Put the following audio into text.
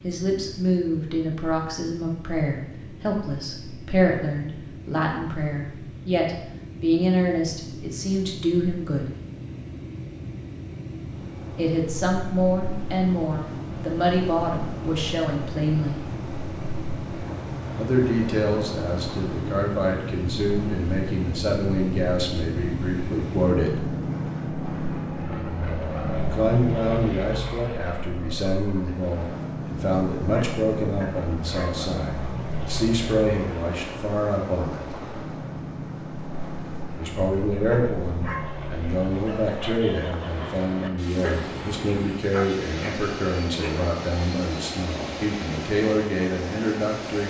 His lips moved in a paroxysm of prayer, helpless, parrot learned, Latin prayer. Yet, being in earnest, it seemed to do him good. It had sunk more and more. The muddy bottom was showing plainly. Other details as to the carbide consumed in making acetylene gas may be briefly quoted. We climbed round the ice foot after descending the hole and found it much broken up on the south side. Sea spray had washed far up on it. It was probably airborne, and though no bacteria have been found in the air, this may be carried in upper currents and brought down by the snow. Captain Taylor gave an introductory